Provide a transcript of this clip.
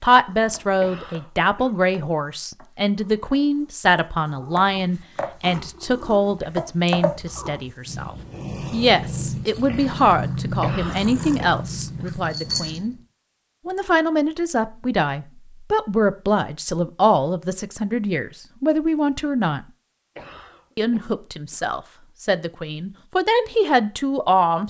Pot-Best rode a dapple-gray horse, and the queen sat upon a lion and took hold of its mane to steady herself. "Yes, it would be hard to call him anything else," replied the queen. "When the final minute is up, we die, but we're obliged to live all of the 600 years, whether we want to or not." "He unhooked himself," said the queen, "for then he had 2 arms